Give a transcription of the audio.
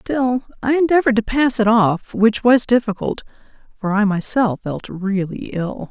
Still, I endeavored to pass it off, which was difficult, for I myself felt really ill.